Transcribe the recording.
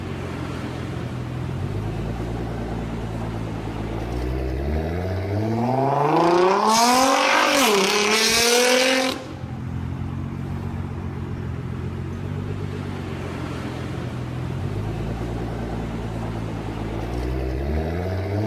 (no speech)